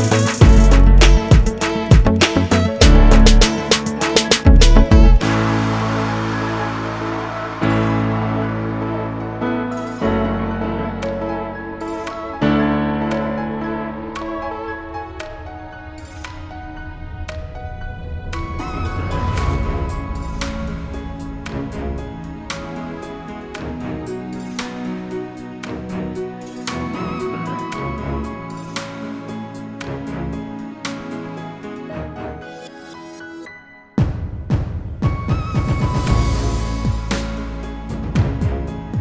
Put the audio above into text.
(no speech)